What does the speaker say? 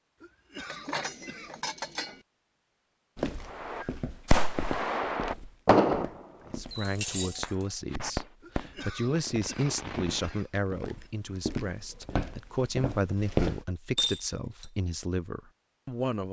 He sprang towards Ulysses, but Ulysses instantly shot an arrow into his breast that caught him by the nipple and fixed itself in his liver. One of